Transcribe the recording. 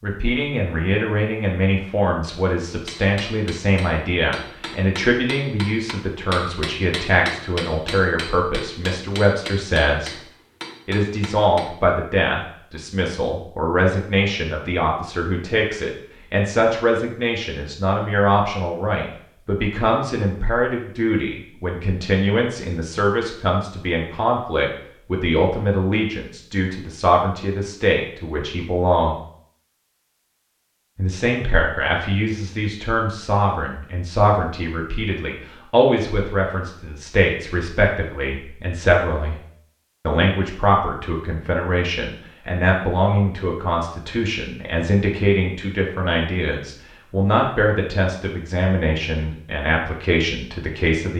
repeating and reiterating in many forms what is substantially the same idea, and attributing the use of the terms which he attacks to an ulterior purpose, Mr. Webster says, "It is dissolved by the death, dismissal, or resignation of the officer who takes it, and such resignation is not a mere optional right, but becomes an imperative duty when continuance in the service comes to be in conflict with the ultimate allegiance due to the sovereignty of the state to which he belongs." In the same paragraph, he uses these terms sovereign and sovereignty repeatedly, always with reference to the states, respectively and severally. The language proper to a confederation, and that belonging to a constitution, as indicating two different ideas, will not bear the test of examination and application to the case of the